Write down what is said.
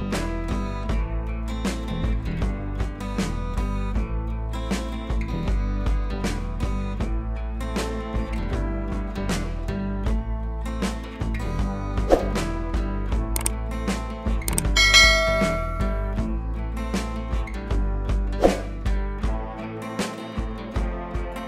(no speech)